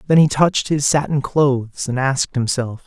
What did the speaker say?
Then he touched his satin clothes and asked himself,